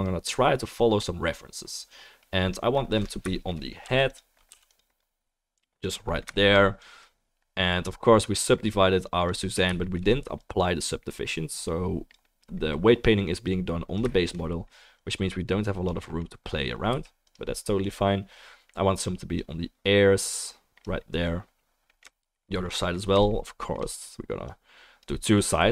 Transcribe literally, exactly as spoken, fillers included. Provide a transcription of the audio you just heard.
I'm gonna try to follow some references, and I want them to be on the head, just right there. And of course we subdivided our Suzanne, but we didn't apply the subdivisions, so the weight painting is being done on the base model, which means we don't have a lot of room to play around, but that's totally fine. I want some to be on the ears right there, the other side as well. Of course we're gonna do two sides.